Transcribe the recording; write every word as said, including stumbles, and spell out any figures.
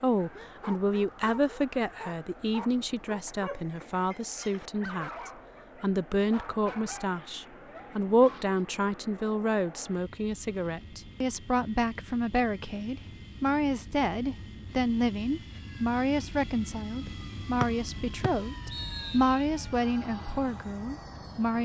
Oh, and will you ever forget her the evening she dressed up in her father's suit and hat, and the burned cork moustache, and walked down Tritonville Road smoking a cigarette? Marius brought back from a barricade, Marius dead, then living, Marius reconciled, Marius betrothed, Marius wedding a poor girl, Marius